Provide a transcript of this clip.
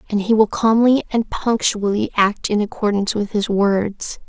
and he will calmly and punctually act in accordance with his words.